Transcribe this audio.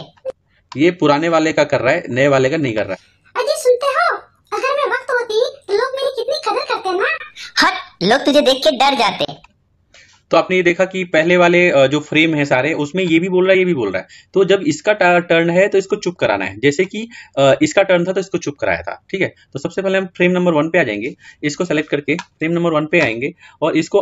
ये पुराने वाले का कर रहा है, नए वाले का नहीं कर रहा है। अजी सुनते हो, अगर मैं मस्त होती तो लोग मेरी कितनी कदर करते ना। हट, लोग तुझे देख के डर जाते। तो आपने ये देखा कि पहले वाले जो फ्रेम है सारे, उसमें ये भी बोल रहा है, ये भी बोल रहा है। तो जब इसका टर्न है तो इसको चुप कराना है। जैसे कि इसका टर्न था तो इसको चुप कराया था, ठीक है। तो सबसे पहले हम फ्रेम नंबर 1 पे आ जाएंगे, इसको सेलेक्ट करके फ्रेम नंबर 1 पे आएंगे और इसको